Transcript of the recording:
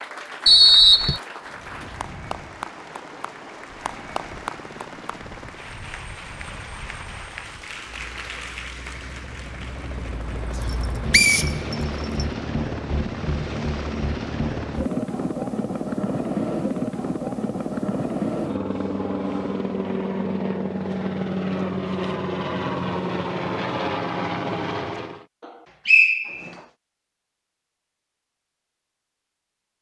(no speech)